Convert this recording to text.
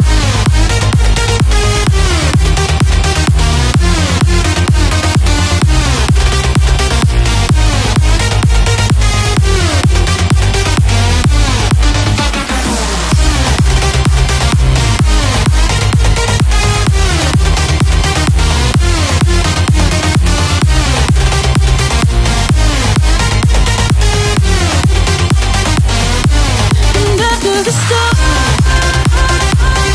The storm.